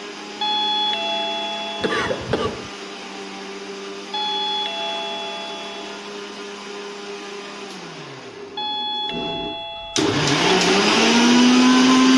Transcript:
(no speech)